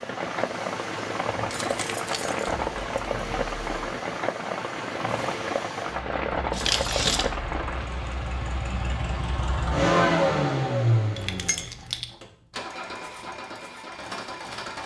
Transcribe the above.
(no speech)